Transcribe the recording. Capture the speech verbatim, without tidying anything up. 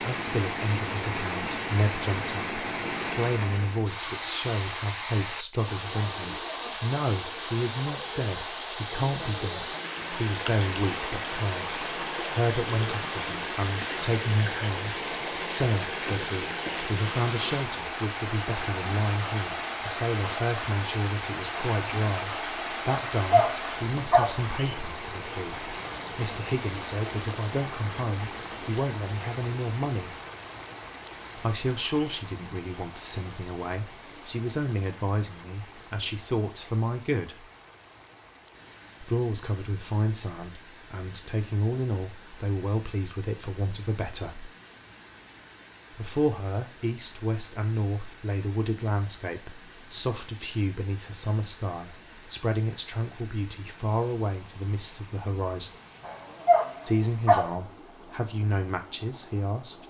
As Philip entered his account, Ned jumped up, exclaiming in a voice which showed how hope struggled within him. No, he is not dead. He can't be dead. He was very weak but calm. Herbert went up to him and, taking his hand, "Sir," said he, "we have found a shelter which will be better than lying here." The sailor first made sure that it was quite dry. That done, "We must have some papers," said he. "Mister Higgins says that if I don't come home, he won't let me have any more money." I feel sure she didn't really want to send me away. She was only advising me, as she thought, for my good. The floor was covered with fine sand, and, taking all in all, they were well pleased with it for want of a better. Before her, east, west and north, lay the wooded landscape, soft of hue beneath a summer sky, spreading its tranquil beauty far away to the mists of the horizon. Seizing his arm, "Have you no matches?" he asked.